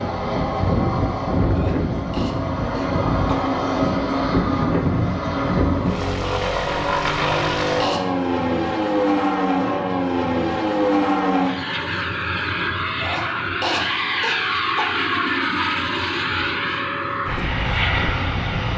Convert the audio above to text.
(no speech)